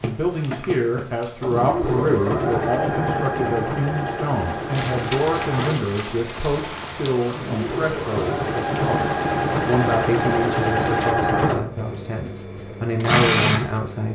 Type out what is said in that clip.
The buildings here, as throughout Peru, were all constructed of hewn stone, and had doors and windows with posts, sills, and thresholds of stone. One about 18 inches in the first floor was house, and that was tent, and a narrower one outside.